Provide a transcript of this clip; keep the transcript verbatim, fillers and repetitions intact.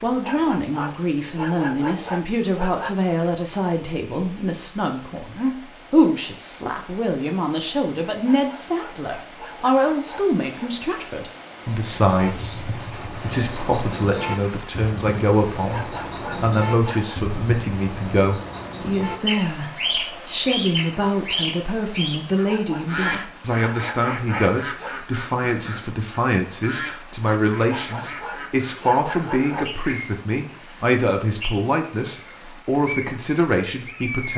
While drowning our grief and loneliness in pewter pots of ale at a side table in a snug corner, who should slap William on the shoulder but Ned Sadler, our old schoolmate from Stratford. And besides, it is proper to let you know the terms I go upon, and their motives for permitting me to go. He is there, shedding about her the perfume of the lady in black. As I understand he does, defiances for defiances to my relations is far from being a proof with me, either of his politeness or of the consideration he pretends.